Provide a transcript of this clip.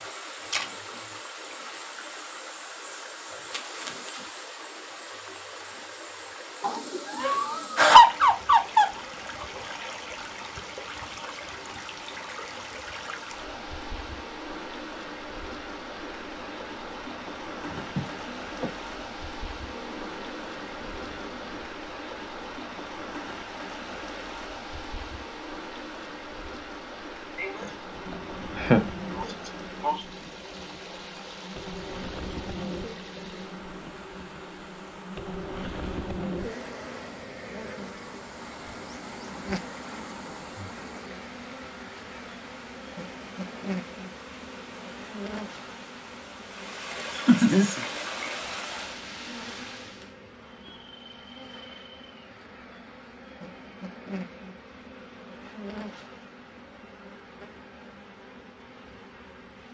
(no speech)